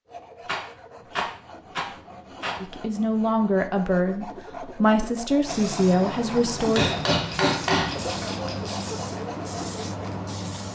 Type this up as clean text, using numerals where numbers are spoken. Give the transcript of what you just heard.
Is no longer a bird. My sister Susio has restored